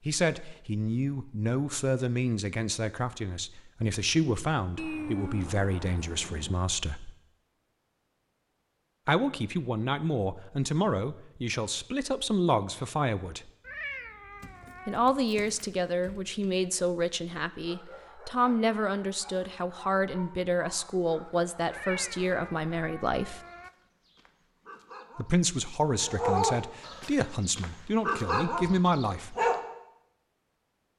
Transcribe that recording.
He said he knew no further means against their craftiness, and if the shoe were found, it would be very dangerous for his master. I will keep you one night more, and tomorrow you shall split up some logs for firewood. In all the years together, which he made so rich and happy, Tom never understood how hard and bitter a school was that first year of my married life. The prince was horror-stricken and said, "Dear huntsman, do not kill me, give me my life."